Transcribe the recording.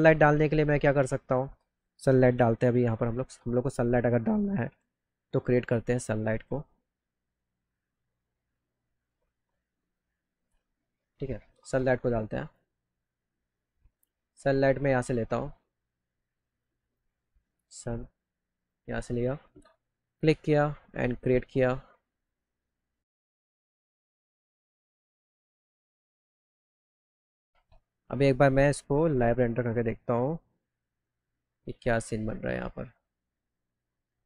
Sunlight डालने के लिए मैं क्या कर सकता हूँ, सनलाइट डालते हैं। अभी यहाँ पर हम लोग को सनलाइट अगर डालना है तो क्रिएट करते हैं सनलाइट को, ठीक है। सनलाइट को डालते हैं, सनलाइट में यहाँ से लेता हूँ, सन यहाँ से लिया, क्लिक किया एंड क्रिएट किया। अभी एक बार मैं इसको लाइव रेंडर करके देखता हूँ कि क्या सीन बन रहा है यहाँ पर।